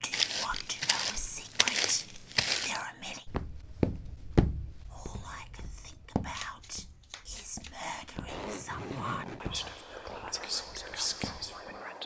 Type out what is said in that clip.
Do you want to know a secret? There are many. All I can think about is murdering someone.